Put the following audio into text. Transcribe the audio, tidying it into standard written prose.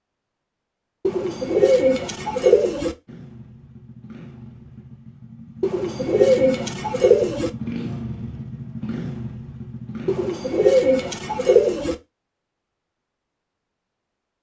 (no speech)